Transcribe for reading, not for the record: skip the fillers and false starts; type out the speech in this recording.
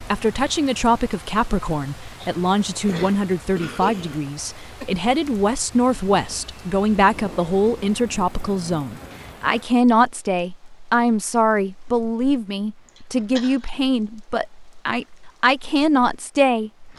After touching the Tropic of Capricorn at longitude 135 degrees, it headed west-northwest, going back up the whole intertropical zone. I cannot stay. I am sorry, believe me, to give you pain, but I cannot stay.